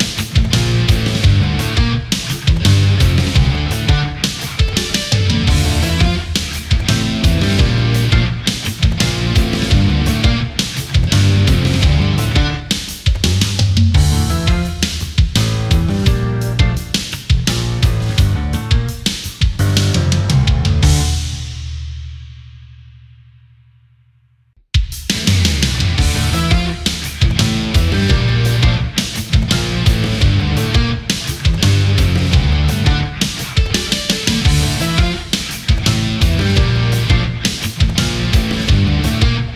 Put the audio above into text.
(no speech)